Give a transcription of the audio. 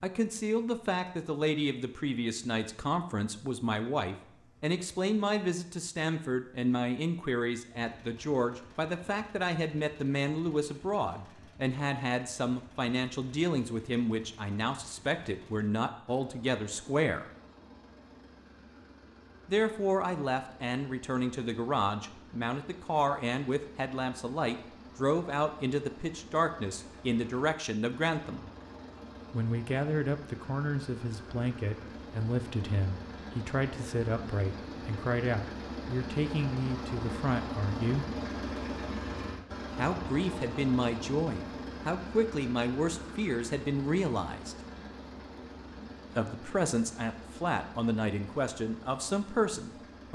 I concealed the fact that the lady of the previous night's conference was my wife, and explained my visit to Stamford and my inquiries at the George by the fact that I had met the man Lewis abroad, and had had some financial dealings with him which I now suspected were not altogether square. Therefore I left, and returning to the garage, mounted the car and, with headlamps alight, drove out into the pitch darkness in the direction of Grantham. When we gathered up the corners of his blanket and lifted him, he tried to sit upright and cried out, "You're taking me to the front, aren't you?" How brief had been my joy! How quickly my worst fears had been realized! Of the presence at the flat on the night in question of some person